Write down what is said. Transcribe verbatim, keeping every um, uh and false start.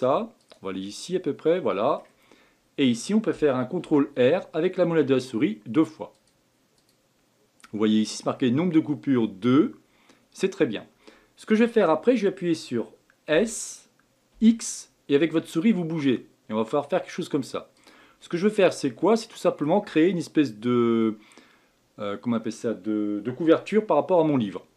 ça, on va aller ici à peu près, voilà. Et ici, on peut faire un contrôle R avec la molette de la souris deux fois. Vous voyez ici, c'est marqué nombre de coupures deux, c'est très bien. Ce que je vais faire après, je vais appuyer sur S, X, et avec votre souris, vous bougez. Et on va falloir faire quelque chose comme ça. Ce que je veux faire, c'est quoi? C'est tout simplement créer une espèce de, euh, comment on appelle ça, de, de couverture par rapport à mon livre.